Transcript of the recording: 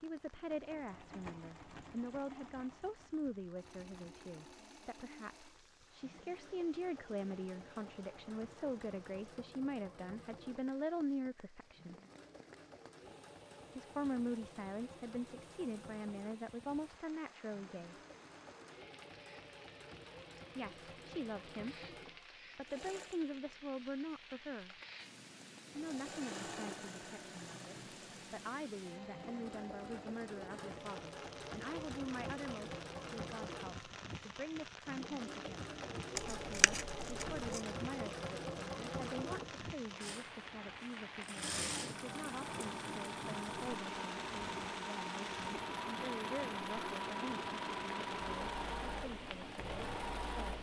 He was a petted heiress, remember, and the world had gone so smoothly with her hitherto, that perhaps she scarcely endured calamity or contradiction with so good a grace as she might have done had she been a little nearer perfection. His former moody silence had been succeeded by a manner that was almost unnaturally gay. Yes, she loved him, but the bright things of this world were not for her. I know nothing of the science of detection of it, but I believe that Henry Dunbar was the murderer of your father, and I will do my uttermost, with God's help, to bring this crime home to him. Elsewhere, recorded and admired by the world, had been wont to praise the aristocratic ease of his nature, which is not often displayed by an older man and very rarely ruffled by any such as